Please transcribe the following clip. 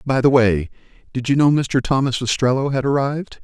By the way, did you know Mr. Thomas Ostrello had arrived?